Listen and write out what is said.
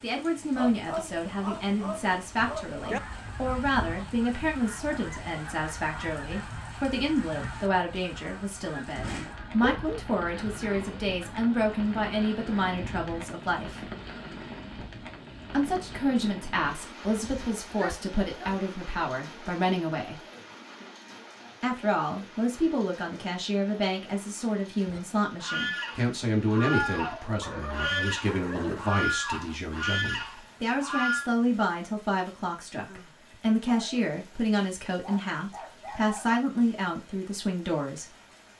The Edward's pneumonia episode having ended satisfactorily, or rather, being apparently certain to end satisfactorily, for the invalid, though out of danger, was still in bed. Mike looked forward to a series of days unbroken by any but the minor troubles of life. On such encouragement to ask, Elizabeth was forced to put it out of her power by running away. After all, most people look on the cashier of a bank as a sort of human slot machine. Can't say I'm doing anything at the present moment. I was giving a little advice to these young gentlemen. The hours dragged slowly by until 5 o'clock struck, and the cashier, putting on his coat and hat, passed silently out through the swing doors.